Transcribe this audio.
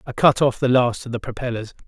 I cut off the last of the propellers.